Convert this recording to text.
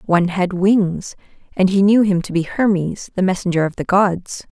One had wings, and he knew him to be Hermes, the messenger of the gods.